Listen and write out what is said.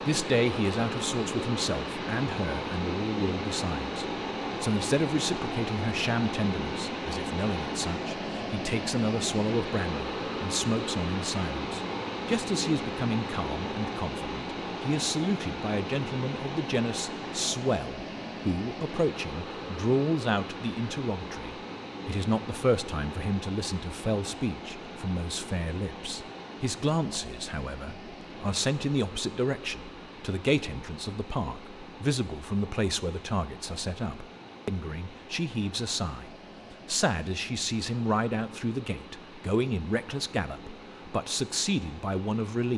This day he is out of sorts with himself and her and all the world besides. So instead of reciprocating her sham tenderness, as if knowing it such, he takes another swallow of brandy and smokes on in silence. Just as he is becoming calm and confident, he is saluted by a gentleman of the genus swell, who, approaching, drawls out the interrogatory. It is not the first time for him to listen to fell speech from those fair lips. His glances, however, are sent in the opposite direction, to the gate entrance of the park, visible from the place where the targets are set up. Lingering, she heaves a sigh, sad as she sees him ride out through the gate, going in reckless gallop, but succeeded by one of relief.